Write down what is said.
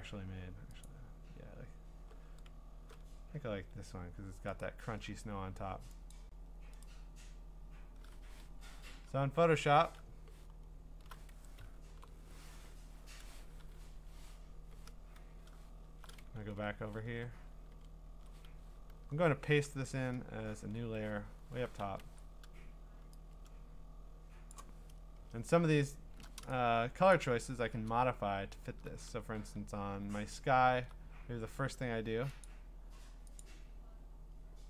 actually made. Yeah, I think I like this one because it's got that crunchy snow on top. So in Photoshop, I go back over here. I'm going to paste this in as a new layer way up top. And some of these color choices I can modify to fit this. So for instance, on my sky, maybe the first thing I do